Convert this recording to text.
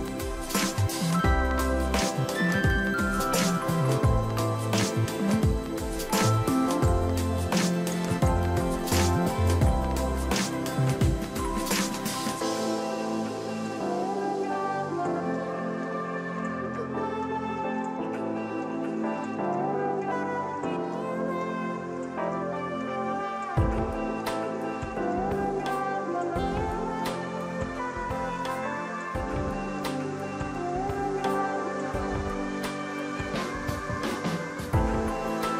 (no speech)